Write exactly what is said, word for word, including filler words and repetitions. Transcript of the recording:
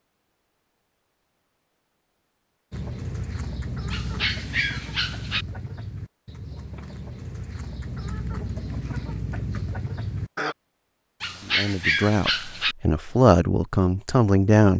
End of the drought, and a flood will come tumbling down.